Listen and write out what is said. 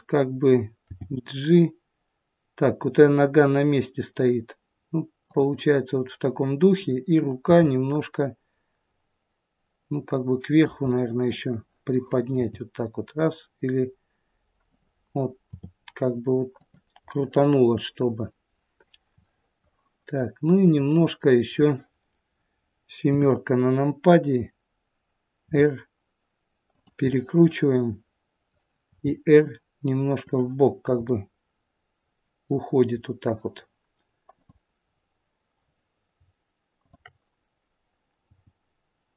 как бы G. Так, вот эта нога на месте стоит. Ну, получается вот в таком духе. И рука немножко, ну, как бы кверху, наверное, еще приподнять. Вот так вот раз. Или вот как бы вот крутануло, чтобы. Так, ну и немножко еще семерка на нампаде. R перекручиваем. И R немножко в бок как бы уходит вот так вот.